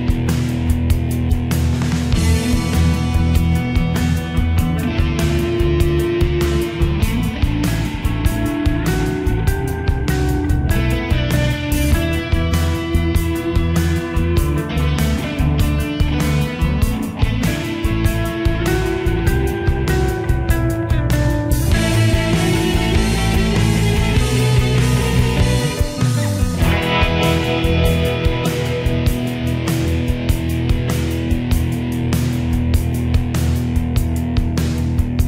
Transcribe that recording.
(no speech)